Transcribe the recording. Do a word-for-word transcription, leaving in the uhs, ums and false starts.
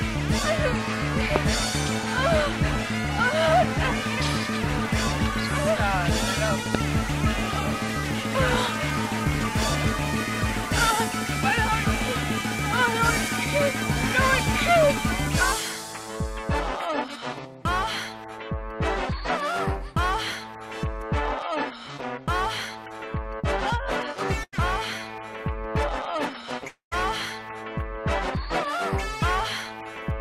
(no speech)